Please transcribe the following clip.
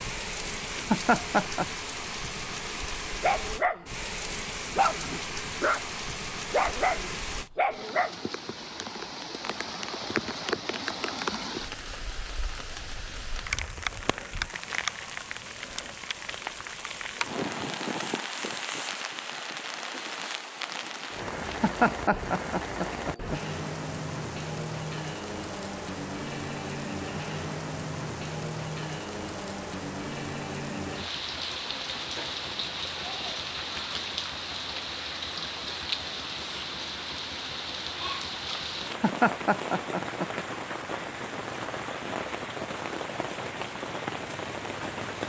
(no speech)